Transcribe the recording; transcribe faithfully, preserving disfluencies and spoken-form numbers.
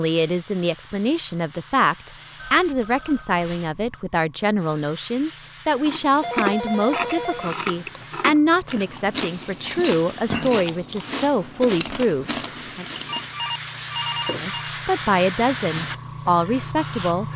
It is in the explanation of the fact, and the reconciling of it with our general notions, that we shall find most difficulty, and not in accepting for true a story which is so fully proved, but by a dozen, all respectable,